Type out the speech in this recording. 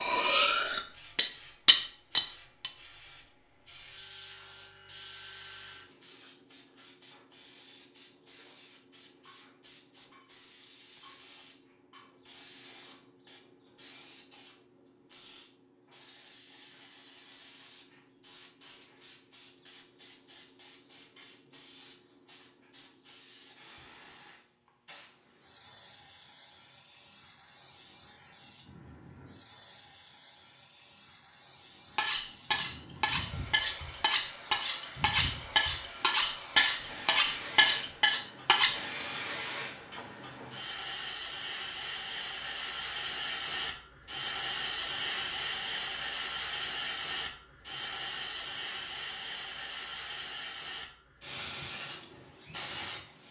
(no speech)